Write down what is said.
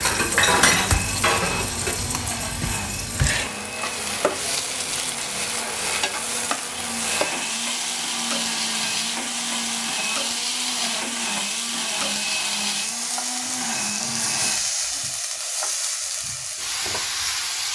(no speech)